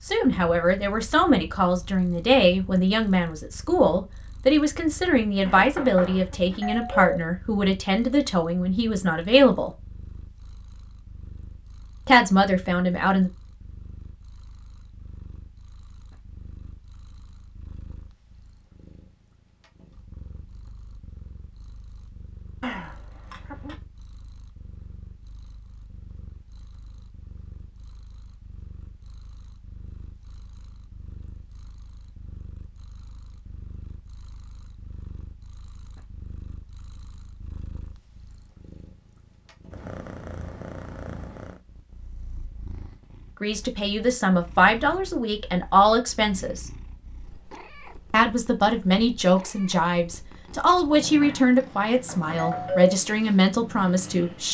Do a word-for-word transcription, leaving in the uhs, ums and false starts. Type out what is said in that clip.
Soon, however, there were so many calls during the day when the young man was at school that he was considering the advisability of taking in a partner who would attend to the towing when he was not available. Tad's mother found him out in the agrees to pay you the sum of five dollars a week and all expenses. Tad was the butt of many jokes and jibes, to all of which he returned a quiet smile, registering a mental promise to